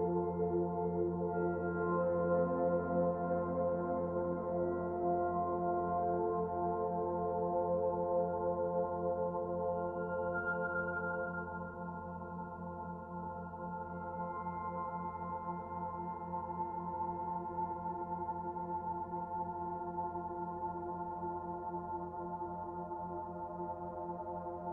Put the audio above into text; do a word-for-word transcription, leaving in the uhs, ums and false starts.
(no speech)